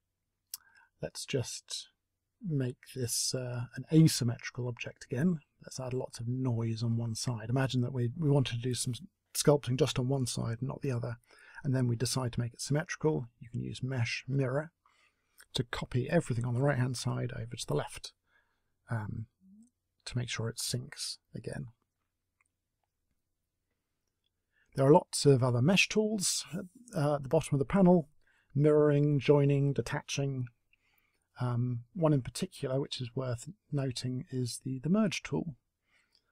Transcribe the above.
Let's just make this an asymmetrical object again. Let's add lots of noise on one side. Imagine that we wanted to do some sculpting just on one side and not the other, and then we decide to make it symmetrical. You can use Mesh Mirror to copy everything on the right hand side over to the left to make sure it syncs again. There are lots of other mesh tools at the bottom of the panel: mirroring, joining, detaching. One in particular which is worth noting is the merge tool.